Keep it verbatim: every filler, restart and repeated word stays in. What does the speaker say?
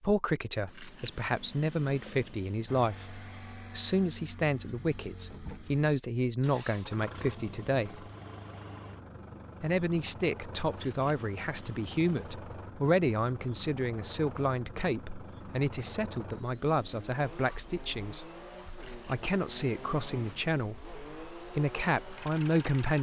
poor cricketer has perhaps never made fifty in his life. As soon as he stands at the wickets, he knows that he is not going to make fifty today. An ebony stick topped with ivory has to be humoured. Already I am considering a silk-lined cape, and it is settled that my gloves are to have black stitchings. I cannot see it crossing the channel. In a cap I am no companion